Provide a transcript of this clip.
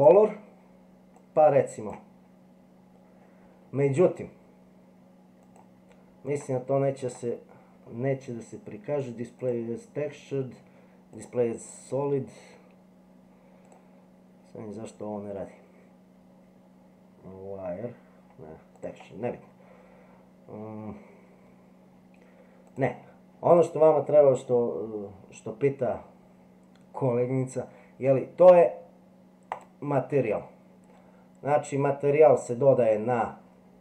kolor, pa recimo. Međutim, mislim da to neće da se prikaže. Display as textured, display as solid. Sve mi zašto ovo ne radi. Wire, ne, texture, nebitno. Ne, ono što vama treba, što pita kolegnica, jeli, to je materijal. Znači, materijal se dodaje na